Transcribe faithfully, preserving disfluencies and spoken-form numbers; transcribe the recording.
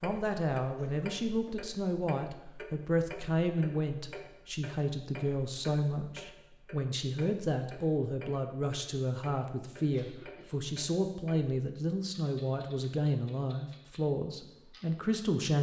From that hour, whenever she looked at Snow White, her breath came and went, she hated the girl so much. When she heard that, all her blood rushed to her heart with fear, for she saw plainly that little Snow White was again alive, with flaws, and crystal shanties.